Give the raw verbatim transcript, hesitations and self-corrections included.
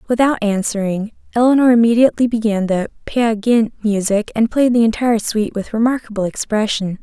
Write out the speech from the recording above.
Without answering, Eleanor immediately began the Peer Gynt music and played the entire suite with remarkable expression.